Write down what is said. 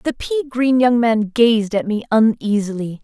The pea-green young man gazed at me uneasily.